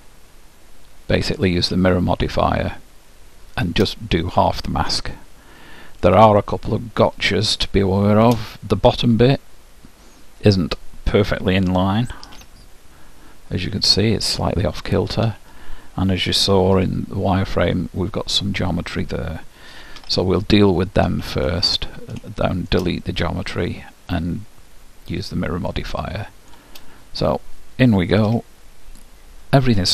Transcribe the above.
basically use the mirror modifier and just do half the mask. There are a couple of gotchas to be aware of. The bottom bit isn't perfectly in line. As you can see, it's slightly off kilter, and as you saw in the wireframe, we've got some geometry there. So we'll deal with them first, then delete the geometry and use the mirror modifier. So in we go. Everything's